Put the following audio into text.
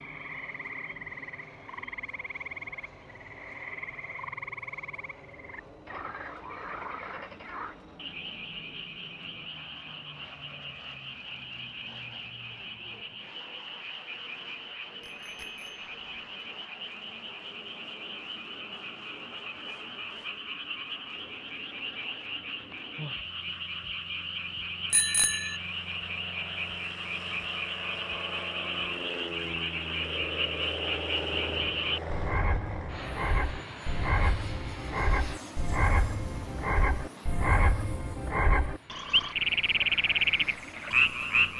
(no speech)